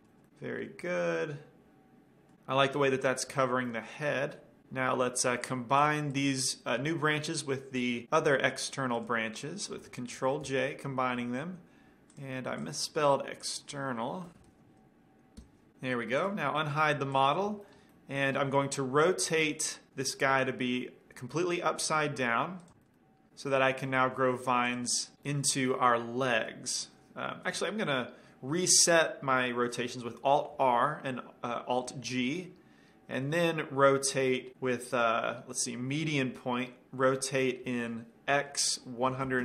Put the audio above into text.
Very good. I like the way that that's covering the head. Now let's combine these new branches with the other external branches with Control-J, combining them. And I misspelled external. There we go. Now unhide the model, and I'm going to rotate this guy to be completely upside down so that I can now grow vines into our legs. Actually, I'm going to reset my rotations with Alt-R and Alt-G, and then rotate with, let's see, median point, rotate in X 100.